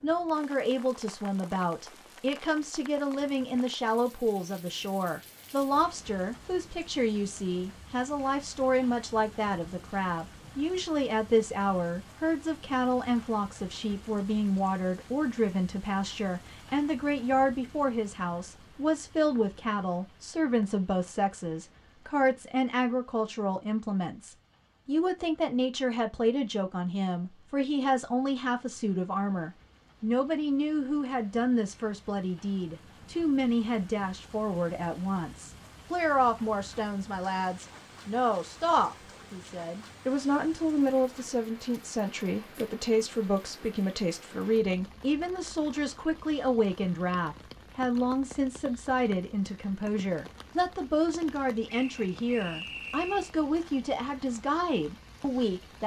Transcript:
No longer able to swim about, it comes to get a living in the shallow pools of the shore. The lobster, whose picture you see, has a life story much like that of the crab. Usually at this hour, herds of cattle and flocks of sheep were being watered or driven to pasture, and the great yard before his house was filled with cattle, servants of both sexes, carts, and agricultural implements. You would think that nature had played a joke on him, for he has only half a suit of armor. Nobody knew who had done this first bloody deed. Too many had dashed forward at once. "Clear off more stones, my lads." "No, stop," he said. It was not until the middle of the 17th century that the taste for books became a taste for reading. Even the soldiers' quickly awakened wrath had long since subsided into composure. "Let the bosun guard the entry here. I must go with you to act as guide." A week